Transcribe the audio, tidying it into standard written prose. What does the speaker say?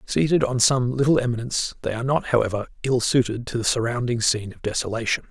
Seated on some little eminence, they are not, however, ill-suited to the surrounding scene of desolation.